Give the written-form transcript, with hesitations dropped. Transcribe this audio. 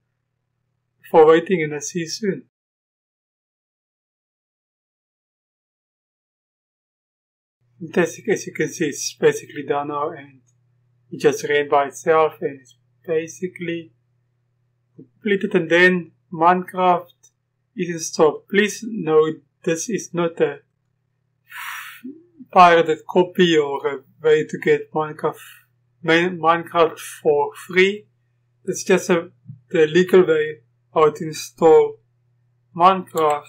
for waiting, and I see you soon. Fantastic. As you can see, it's basically done now, and it just ran by itself, and it's basically completed. And then Minecraft is installed. Please note, this is not a pirated copy or a way to get Minecraft for free. It's just the legal way how to install Minecraft.